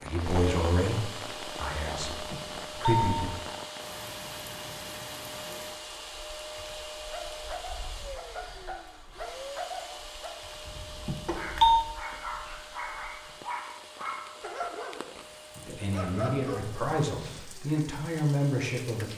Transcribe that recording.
You boys all ready? I asked. Creepy. Any immediate reprisal, the entire membership of the